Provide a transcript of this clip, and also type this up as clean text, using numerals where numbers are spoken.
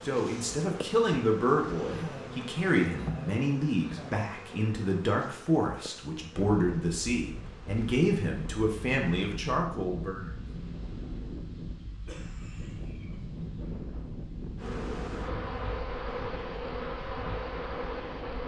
So instead of killing the bird boy, he carried him many leagues back into the dark forest which bordered the sea, and gave him to a family of charcoal burners.